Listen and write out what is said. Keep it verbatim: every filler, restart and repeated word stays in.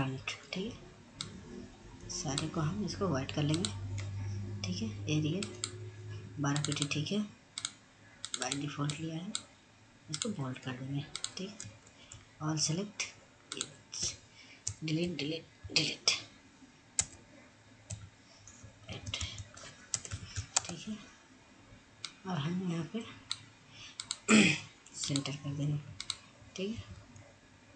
White, ठीक है। सारे को हम इसको वाइट कर लेंगे, ठीक है। एरियल बारह पीटी, ठीक है, बाय डिफ़ॉल्ट लिया है, इसको बोल्ड कर देंगे, ठीक। All select, delete delete delete, ठीक है। और हम यहाँ पे सेंटर कर देंगे, ठीक है।